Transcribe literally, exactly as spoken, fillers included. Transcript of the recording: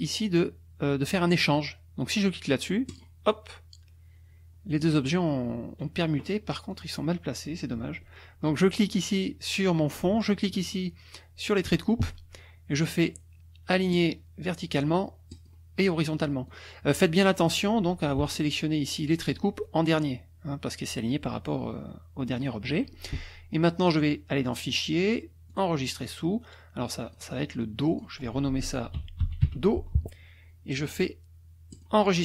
ici de, euh, de faire un échange. Donc si je clique là-dessus, hop, les deux objets ont, ont permuté, par contre ils sont mal placés, c'est dommage. Donc je clique ici sur mon fond, je clique ici sur les traits de coupe, et je fais aligner verticalement et horizontalement. Euh, faites bien attention donc à avoir sélectionné ici les traits de coupe en dernier, hein, parce que c'est aligné par rapport euh, au dernier objet. Et maintenant je vais aller dans Fichier, Enregistrer sous, alors ça, ça va être le dos, je vais renommer ça dos, et je fais Enregistrer.